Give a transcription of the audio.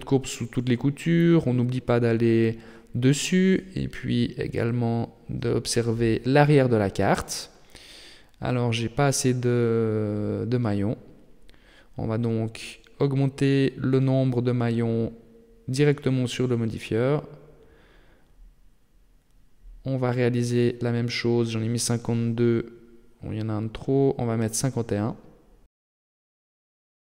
courbe sous toutes les coutures, on n'oublie pas d'aller dessus et puis également d'observer l'arrière de la carte. Alors j'ai pas assez de maillons, on va donc augmenter le nombre de maillons directement sur le modifieur. On va réaliser la même chose, j'en ai mis 52, il y en a un de trop, on va mettre 51.